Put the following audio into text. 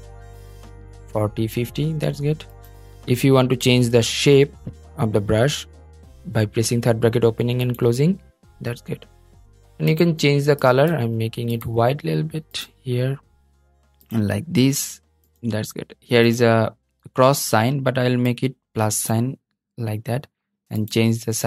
40, 50, that's good. If you want to change the shape of the brush by pressing third bracket opening and closing, that's good. And you can change the color. I'm making it white a little bit here, and like this, that's good. Here is a cross sign, but I'll make it plus sign like that, and change the size.